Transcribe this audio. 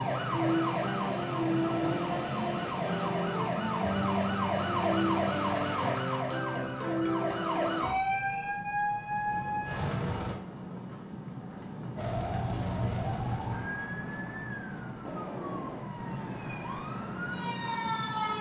(no speech)